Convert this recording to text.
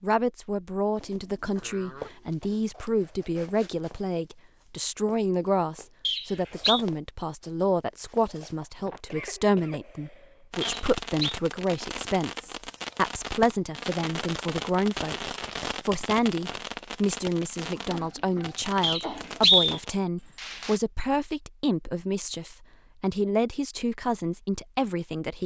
Rabbits were brought into the country, and these proved to be a regular plague, destroying the grass, so that the government passed a law that squatters must help to exterminate them, which put them to a great expense, perhaps pleasanter for them than for the grown folk. For Sandy, Mr. and Mrs. McDonald's only child, a boy of 10, was a perfect imp of mischief, and he led his 2 cousins into everything that he